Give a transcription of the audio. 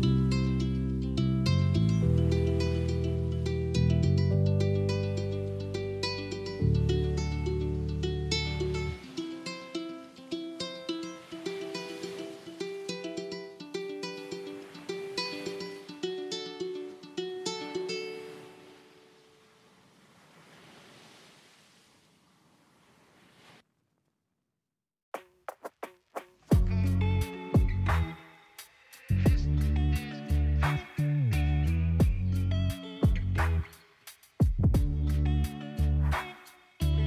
(no speech)